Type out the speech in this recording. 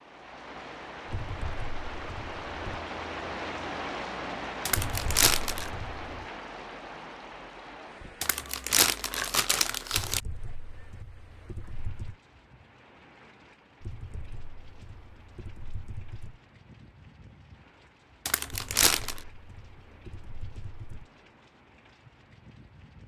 (no speech)